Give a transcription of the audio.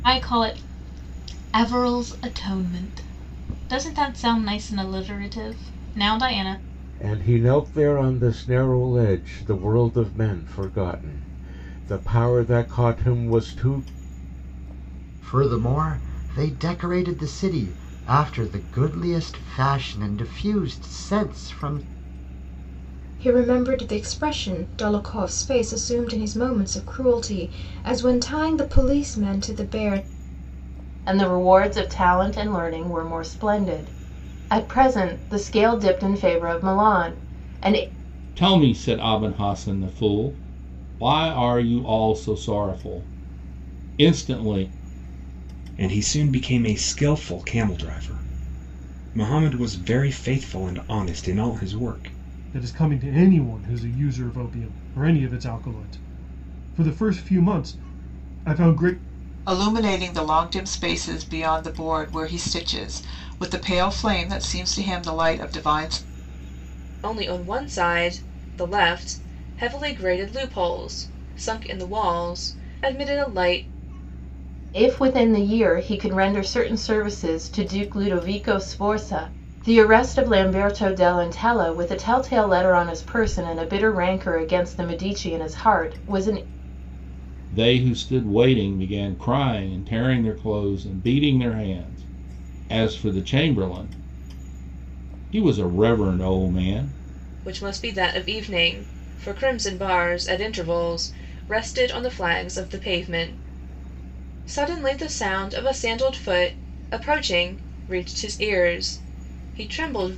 I call it Averil's Atonement. Doesn't that sound nice and alliterative? Now, Diana. And he knelt there on this narrow ledge, the world of men forgotten. The power that caught him was too... Furthermore, they decorated the city after the goodliest fashion and diffused scents from... He remembered the expression Dólokhov's face assumed in his moments of cruelty, as when tying the policeman to the bear. And the rewards of talent and learning were more splendid. At present, the scale dipped in favor of Milan, and it... Tell me, said Aben Hassan the fool, why are you all so sorrowful? Instantly. And he soon became a skillful camel driver. Muhammad was very faithful and honest in all his work. That is coming to anyone who's a user of opium, or any of its alkaloids. For the first few months, I found great... Illuminating the long dim spaces beyond the board where he stitches, with the pale flame that seems to him the light of divine... Only on one side, the left, heavily grated loopholes, sunk in the walls, admitted a light. If within the year he could render certain services to Duke Ludovico Sforza, the arrest of Lamberto dell'Antella with a telltale letter on his person and a bitter rancor against the Medici in his heart was an... They who stood waiting began crying and tearing their clothes and beating their hands. As for the Chamberlain, he was a reverend old man. Which must be that of evening, for crimson bars, at intervals, rested on the flags of the pavement. Suddenly the sound of a sandaled foot, approaching, reached his ears. He trembled